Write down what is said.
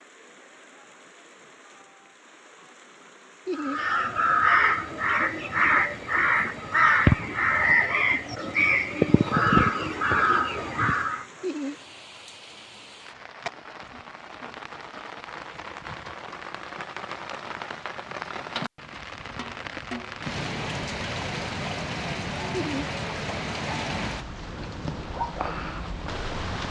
(no speech)